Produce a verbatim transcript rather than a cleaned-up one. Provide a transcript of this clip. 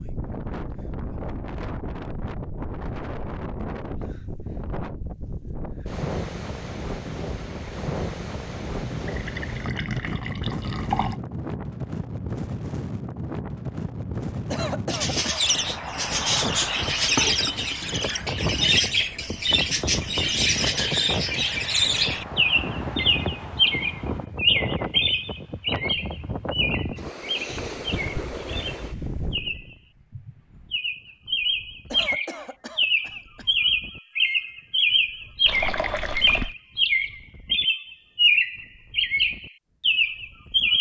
my god. Oh,